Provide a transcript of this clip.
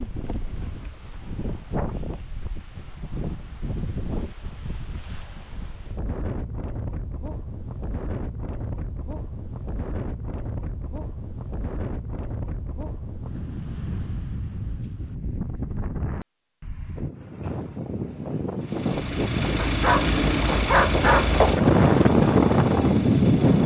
Whew, whew, whew, whew.